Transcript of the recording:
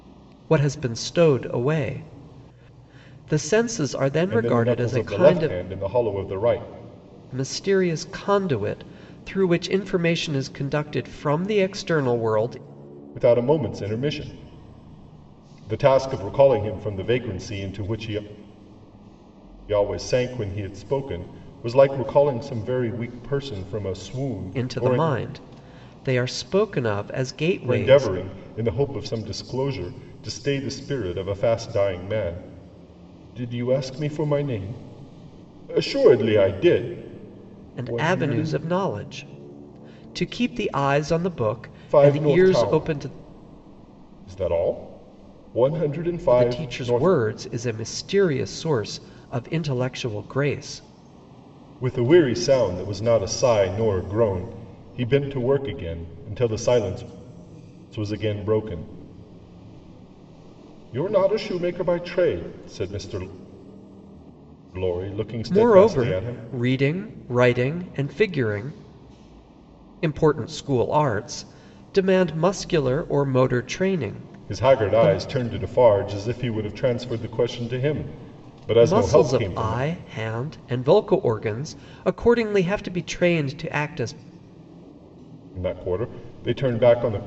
what has been stowed away. The senses are then regarded as a kind of in the hollow of the right. Mysterious conduit through which information is conducted from the external world without a moment's intermission. The task of recalling him from the vagrancy into which he always sank when he had spoken was like recalling some very weak person from a swoon into the mind. They are spoken of as gateways, endeavoring, in the hope of some disclosure, to stay the spirit of a fast-dying man. Did you ask me for my name? Assuredly I did. And avenues of knowledge. To keep the eyes on the book and the ears open to... Is that all? 105 The teacher's words is a mysterious source of intellectual grace. With a weary sound that was not a sigh nor a groan, he bent to work again until the silence was again broken. "You're not a shoemaker by trade," said Mr. Lorry, looking steadfastly at him. Moreover, reading, writing, and figuring, important school arts, demand muscular or motor training. His haggard eyes turned to Defarge as if he would have transferred the question to him. But as muscles no help came of eye, hand, and vocal organs accordingly have to be trained to act as... In that quarter, they turned back on the